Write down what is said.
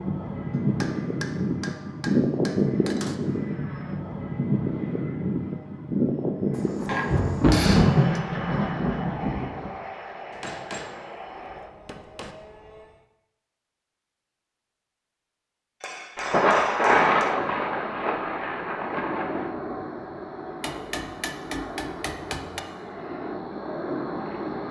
(no speech)